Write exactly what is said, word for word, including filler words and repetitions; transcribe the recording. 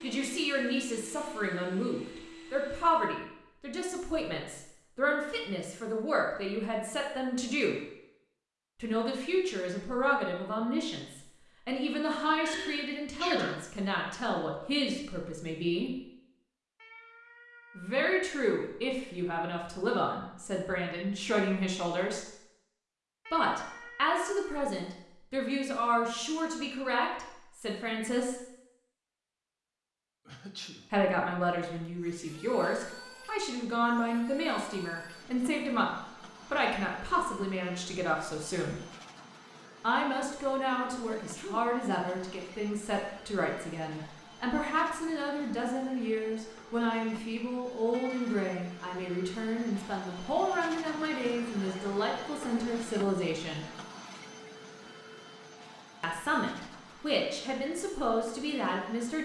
Did you see your niece's suffering unmoved? Their poverty, their disappointments, their unfitness for the work that you had set them to do? To know the future is a prerogative of omniscience, and even the highest created intelligence cannot tell what his purpose may be. Very true, if you have enough to live on, said Brandon, shrugging his shoulders. But, as to the present, their views are sure to be correct, said Francis. Had I got my letters when you received yours, I should have gone by the mail steamer and saved him up, but I cannot possibly manage to get off so soon. I must go now to work as hard as ever to get things set to rights again, and perhaps in another dozen of years, when I am feeble, old, and gray, I may return and spend the whole remnant of my days in this delightful center of civilization. A summit, which had been supposed to be that of Mister